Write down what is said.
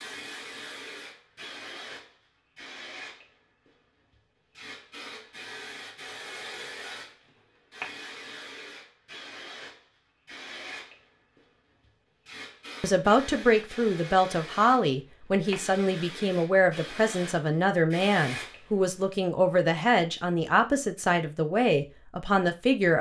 Was about to break through the belt of holly when he suddenly became aware of the presence of another man, who was looking over the hedge on the opposite side of the way upon the figure